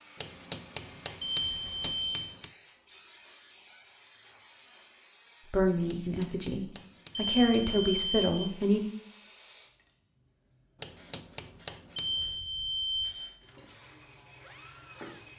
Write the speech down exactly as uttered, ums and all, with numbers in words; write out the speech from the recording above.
Burn me in effigy. I carried Toby's fiddle, and he...